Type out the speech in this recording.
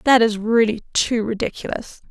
That is really too ridiculous.